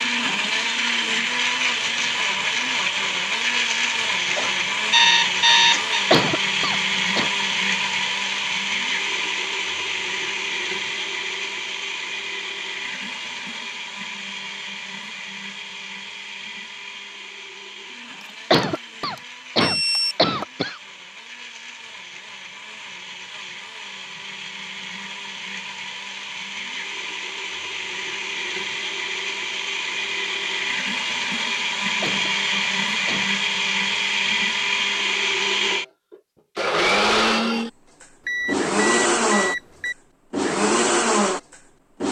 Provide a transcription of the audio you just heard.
(no speech)